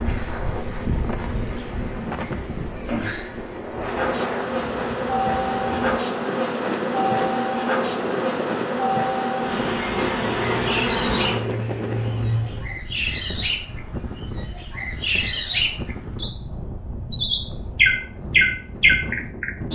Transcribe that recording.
(no speech)